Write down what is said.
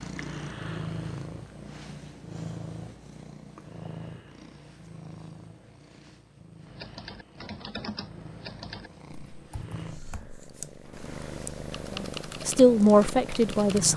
Still more affected by this